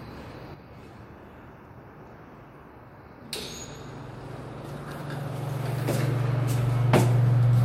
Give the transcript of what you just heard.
(no speech)